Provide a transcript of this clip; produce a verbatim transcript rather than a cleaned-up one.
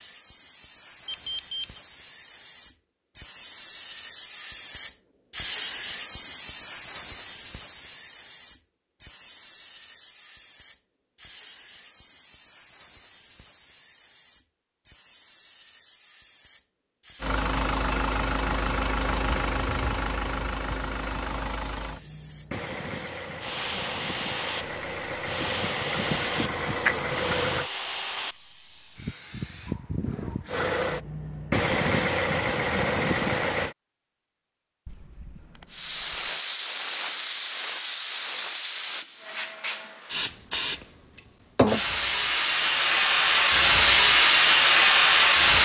(no speech)